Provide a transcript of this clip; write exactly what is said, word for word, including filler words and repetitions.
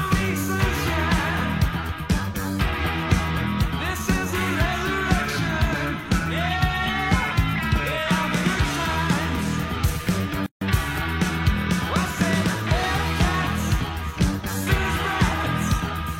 (no speech)